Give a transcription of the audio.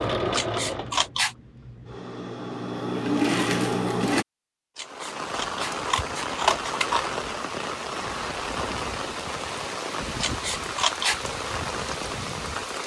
(no speech)